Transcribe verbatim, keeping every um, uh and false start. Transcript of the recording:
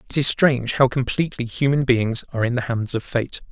It is strange how completely human beings are in the hands of fate.